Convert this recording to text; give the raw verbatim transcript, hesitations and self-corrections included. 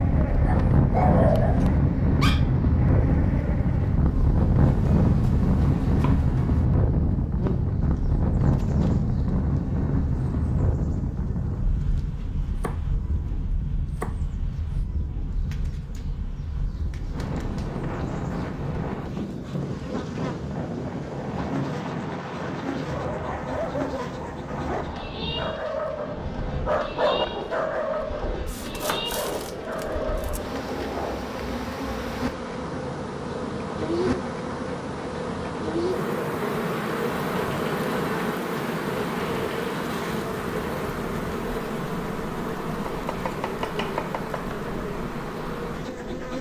(no speech)